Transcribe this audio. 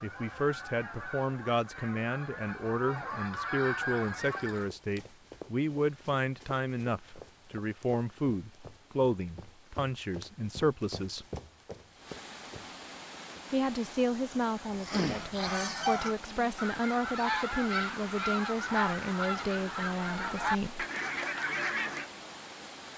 If we first had performed God's command and order in the spiritual and secular estate, we would find time enough to reform food, clothing, tonsures, and surplices. He had to seal his mouth on the subject, however, for to express an unorthodox opinion was a dangerous matter in those days in the land of the saints.